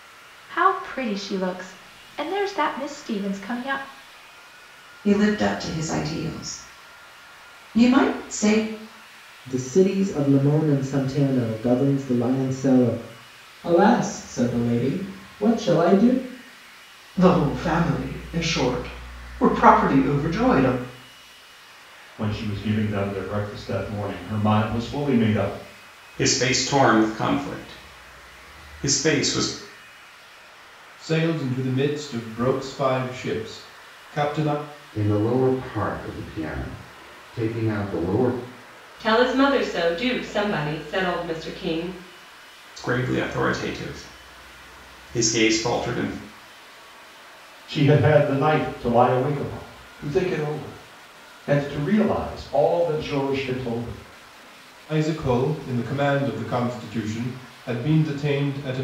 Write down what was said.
How pretty she looks. And there's that Miss Stevens coming up. He lived up to his ideals. You might say the cities of Limon and Santano governs the lion's cellar. Alas, said the lady, what shall I do? The whole family, in short, were properly overjoyed. When she was giving them their breakfast that morning, her mind was fully made up. His face torn with conflict. His face was sailed into the midst of Broke's 5 ships. Captain up in the lower part of the piano, taking out the lower. Tell his mother so, do, somebody, said old Mr. King. Gravely authoritative. His gaze faltered and she had had the night to lie awake upon, to think it over, and to realize all that Georges had told her. Isaac Hull, in the command of the Constitution, had been detained at a